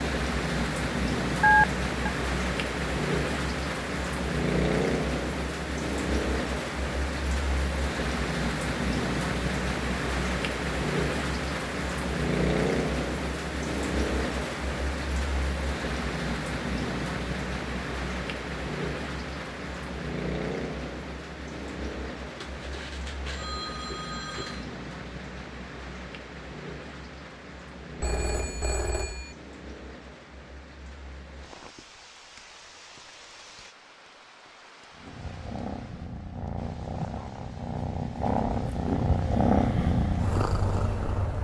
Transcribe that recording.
(no speech)